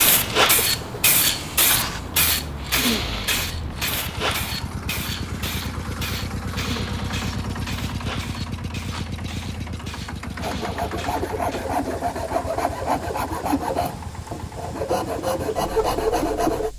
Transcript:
(no speech)